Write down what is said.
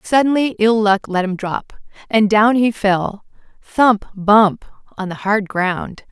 Suddenly, ill luck let him drop, and down he fell, thump, bump, on the hard ground.